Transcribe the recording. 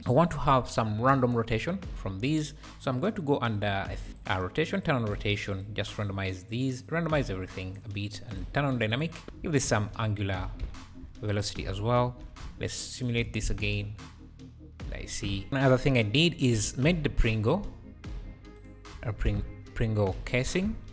I want to have some random rotation from these, so I'm going to go under rotation, turn on rotation, just randomize these, randomize everything a bit, and turn on dynamic. Give this some angular velocity as well. Let's simulate this again. I see. Another thing I did is made the Pringle casing.